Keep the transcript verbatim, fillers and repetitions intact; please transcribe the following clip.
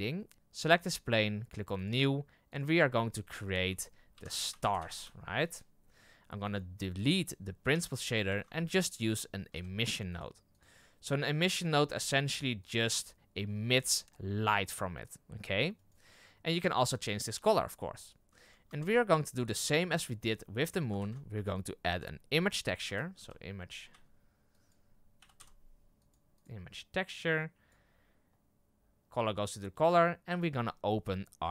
select this plane, click on new, and we are going to create the stars, right? I'm going to delete the principled shader and just use an emission node. So an emission node essentially just emits light from it, okay? And you can also change this color, of course. And we are going to do the same as we did with the moon. We're going to add an image texture. So image, image texture. Color goes to the color, and we're gonna open our